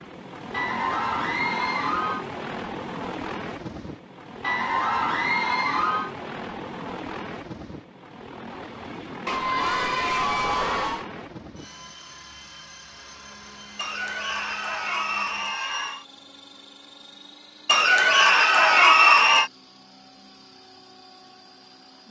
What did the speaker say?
(no speech)